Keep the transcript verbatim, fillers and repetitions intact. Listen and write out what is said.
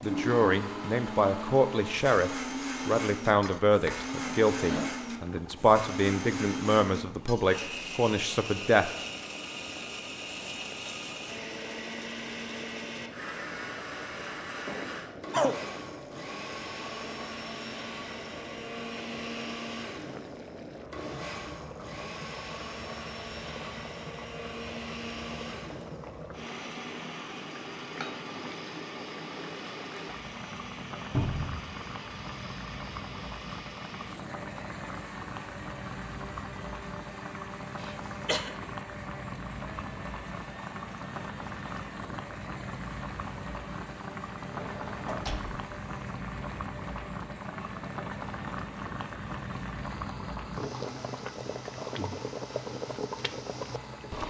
The jury, named by a courtly sheriff, readily found a verdict of guilty, and in spite of the indignant murmurs of the public, Cornish suffered death.